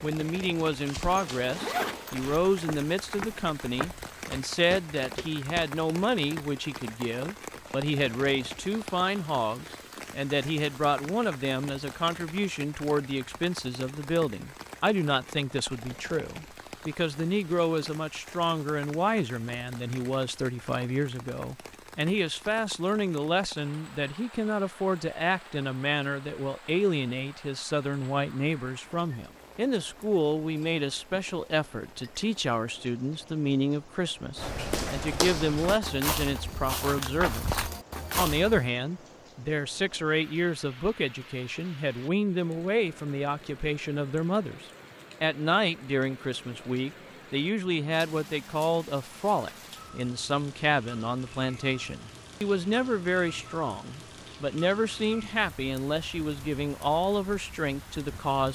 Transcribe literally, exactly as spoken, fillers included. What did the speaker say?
When the meeting was in progress, he rose in the midst of the company and said that he had no money which he could give, but he had raised two fine hogs, and that he had brought one of them as a contribution toward the expenses of the building. I do not think this would be true, because the Negro is a much stronger and wiser man than he was thirty-five years ago, and he is fast learning the lesson that he cannot afford to act in a manner that will alienate his southern white neighbors from him. In the school, we made a special effort to teach our students the meaning of Christmas, and to give them lessons in its proper observance. On the other hand, their six or eight years of book education had weaned them away from the occupation of their mothers. At night during Christmas week, they usually had what they called a frolic in some cabin on the plantation. She was never very strong, but never seemed happy unless she was giving all of her strength to the cause